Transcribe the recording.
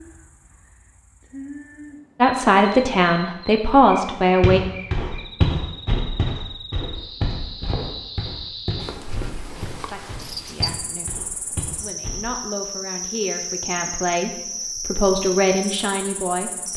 Outside of the town, they paused by a wait. The afternoon. Swimming, not loaf around here if we can't play, proposed a red and shiny boy.